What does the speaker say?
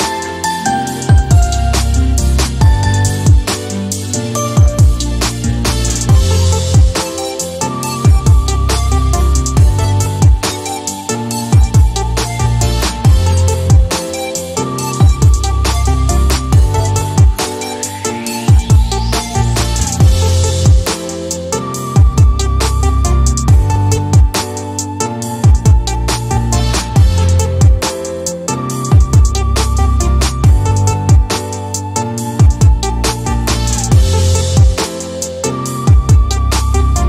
(no speech)